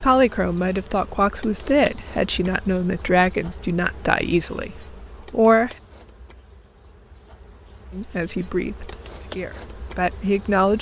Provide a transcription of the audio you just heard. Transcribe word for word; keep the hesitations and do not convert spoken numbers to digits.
Polychrome might have thought Quox was dead had she not known that dragons do not die easily. Or, as he breathed, here. But he acknowledged